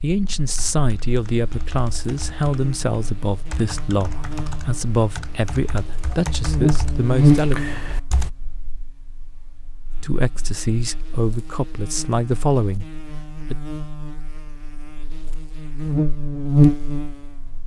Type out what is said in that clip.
The ancient society of the upper classes held themselves above this law, as above every other. Duchesses, the most eloquent, to ecstasies over couplets like the following.